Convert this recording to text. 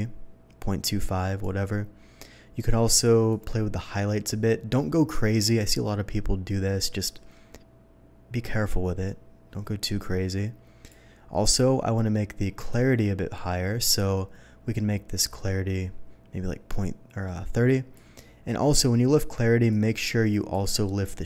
0.25, whatever. You could also play with the highlights a bit. Don't go crazy. I see a lot of people do this. Just be careful with it. Don't go too crazy. Also, I want to make the clarity a bit higher, so we can make this clarity maybe like 30. And also, when you lift clarity, make sure you also lift the